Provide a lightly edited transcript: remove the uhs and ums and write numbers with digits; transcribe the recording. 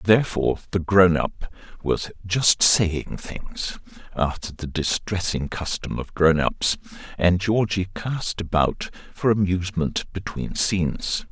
Therefore, the grown-up was just saying things, after the distressing custom of grown-ups, and Georgie cast about for amusement between scenes.